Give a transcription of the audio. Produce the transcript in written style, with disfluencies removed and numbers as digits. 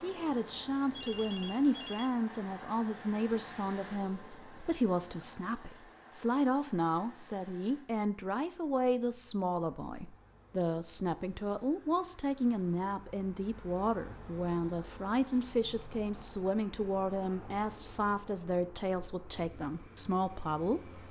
He had a chance to win many friends and have all his neighbors fond of him, but he was too snappy. "Slide off now," said he, and drive away the smaller boy. The Snapping Turtle was taking a nap in deep water when the frightened fishes came swimming toward him as fast as their tails would take them. "Small Puddle!"